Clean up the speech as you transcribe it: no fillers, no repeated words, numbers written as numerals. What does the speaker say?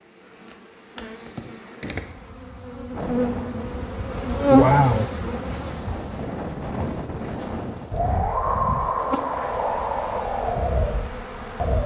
Wow.